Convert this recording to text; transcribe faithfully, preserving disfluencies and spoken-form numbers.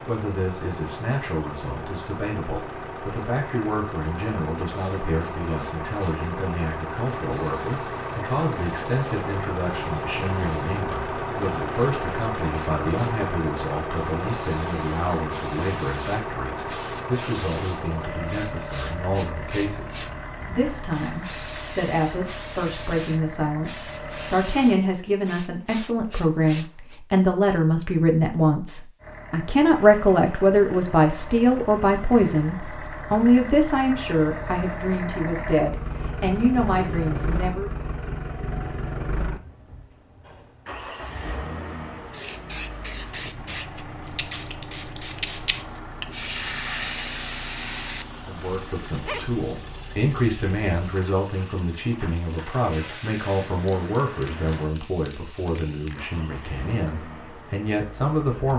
Whether this is its natural result is debatable, but the factory worker in general does not appear to be less intelligent than the agricultural worker, because the extensive introduction of machinery in England was at first accompanied by the unhappy result of the lengthening of the hours of labor in factories. This result is deemed to be necessary in all known cases. "This time," said Athos, first breaking the silence, "D'Artagnan has given us an excellent program, and the letter must be written at once. I cannot recollect whether it was by steel or by poison, only of this I am sure, I have dreamed he was dead, and you know my dreams never..." Work with simple tools. Increased demand resulting from the cheapening of a product may call for more workers than were employed before the new machinery came in, and yet some of the former